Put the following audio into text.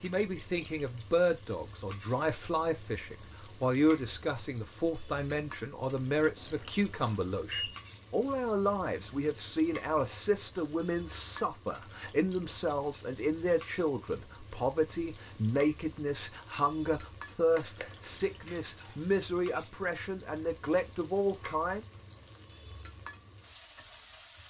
He may be thinking of bird dogs or dry fly fishing while you are discussing the fourth dimension or the merits of a cucumber lotion. All our lives we have seen our sister women suffer in themselves and in their children. Poverty, nakedness, hunger, thirst, sickness, misery, oppression, and neglect of all kinds.